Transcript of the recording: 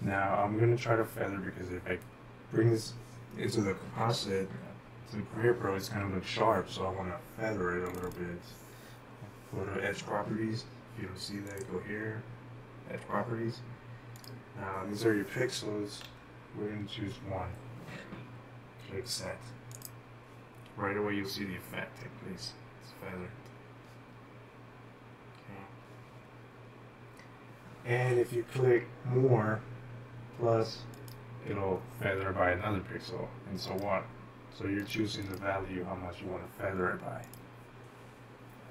Now I'm going to try to feather, because if I bring this into the composite, to the Premiere Pro, it's kind of look sharp, so I want to feather it a little bit. Go to Edge Properties. If you don't see that, go here, Edge Properties. Now these are your pixels. We're going to choose 1. Click Set. Right away you'll see the effect take place. It's feather. Okay. And if you click More, Plus, it'll feather by another pixel, and so on. So you're choosing the value, how much you want to feather it by.